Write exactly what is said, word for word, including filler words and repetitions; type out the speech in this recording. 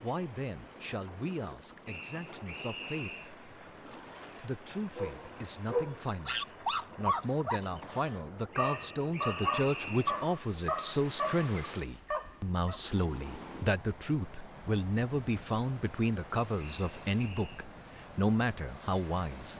Why then shall we ask exactness of faith? The true faith is nothing final, not more than are final the carved stones of the church which offers it so strenuously, mouse slowly, that the truth will never be found between the covers of any book, no matter how wise.